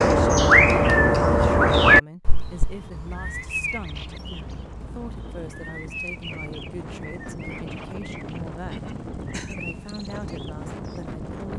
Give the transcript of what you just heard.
As if at last stung to fly. Thought at first that I was taken by your good traits and your education and all that, but I found out at last that I'd fallen